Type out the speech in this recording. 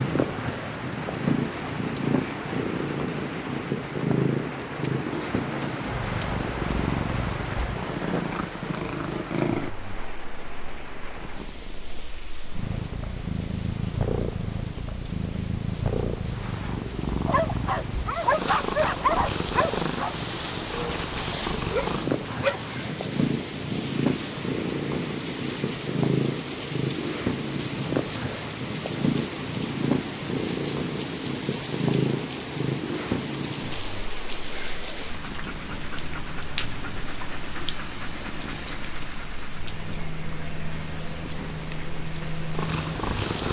(no speech)